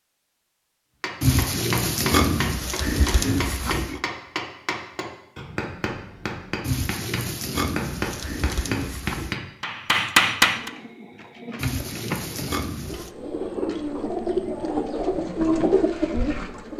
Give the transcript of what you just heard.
(no speech)